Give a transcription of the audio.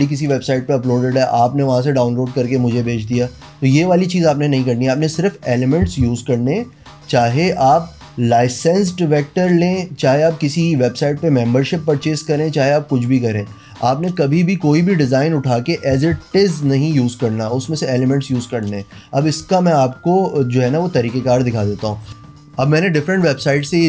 किसी वेबसाइट पे अपलोडेड है, आपने वहाँ से डाउनलोड करके मुझे भेज दिया, तो ये वाली चीज़ आपने नहीं करनी है। आपने सिर्फ एलिमेंट्स यूज़ करने, चाहे आप लाइसेंस्ड वेक्टर लें, चाहे आप किसी वेबसाइट पे मेंबरशिप परचेज़ करें, चाहे आप कुछ भी करें, आपने कभी भी कोई भी डिज़ाइन उठा के एज इट इज़ नहीं यूज़ करना, उसमें से एलिमेंट्स यूज़ करने। अब इसका मैं आपको जो है ना वो तरीक़ेकार दिखा देता हूँ। अब मैंने डिफरेंट वेबसाइट से